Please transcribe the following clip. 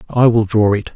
I will draw it.